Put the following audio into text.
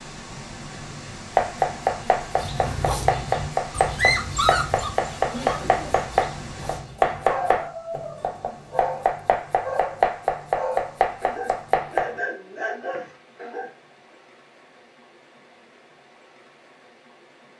(no speech)